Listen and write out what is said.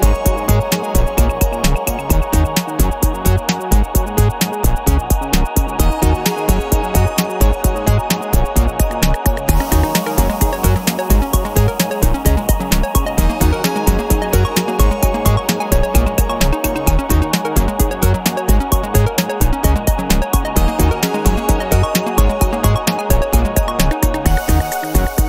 (no speech)